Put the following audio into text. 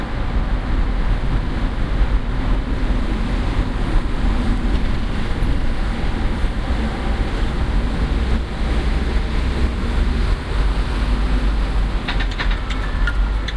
(no speech)